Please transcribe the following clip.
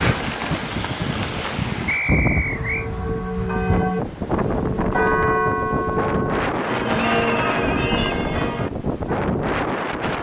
(no speech)